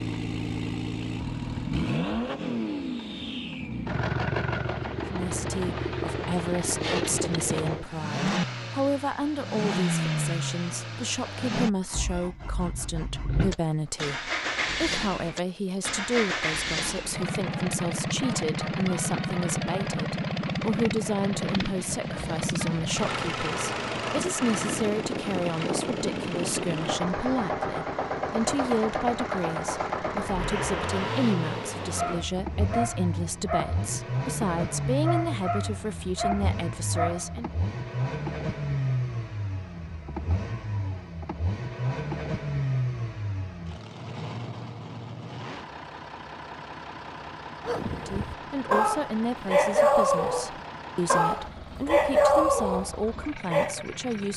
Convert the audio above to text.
Of avarice, obstinacy and pride. However, under all these fixations, the shopkeeper must show constant urbanity. If, however, he has to do with those gossips who think themselves cheated unless something is abated, or who design to impose sacrifices on the shopkeepers, it is necessary to carry on this ridiculous skirmishing politely, and to yield by degrees, without exhibiting any marks of displeasure at these endless debates. Besides, being in the habit of refuting their adversaries and also in their places of business, using it, and repeat to themselves all complaints which are useless